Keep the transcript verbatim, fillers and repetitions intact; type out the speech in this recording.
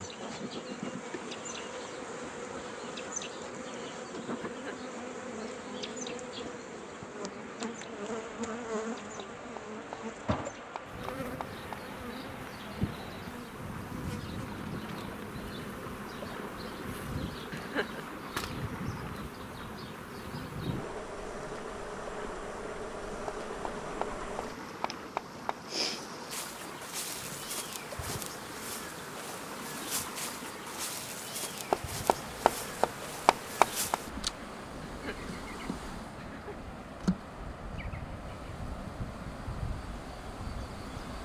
(no speech)